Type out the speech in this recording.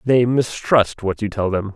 They mistrust what you tell them.